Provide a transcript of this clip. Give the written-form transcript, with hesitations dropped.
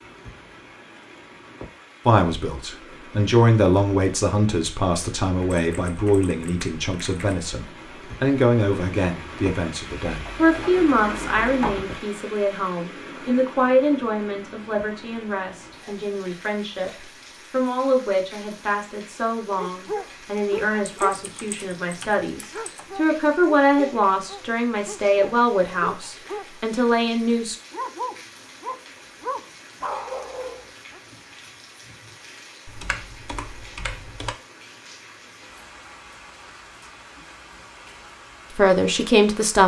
Fire was built, and during their long waits the hunters passed the time away by broiling and eating chunks of venison, and in going over again the events of the day. For a few months I remained peaceably at home, in the quiet enjoyment of liberty and rest and genuine friendship, from all of which I had fasted so long, and in the earnest prosecution of my studies, to recover what I had lost during my stay at Wellwood House, and to lay in new Further, she came to the stomach.